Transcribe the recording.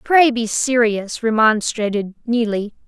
"Pray be serious," remonstrated Neely.